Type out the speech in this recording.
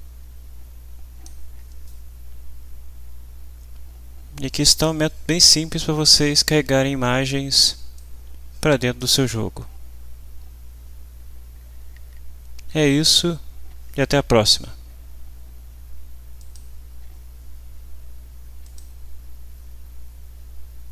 E aqui está um método bem simples para vocês carregarem imagens para dentro do seu jogo. É isso e até a próxima.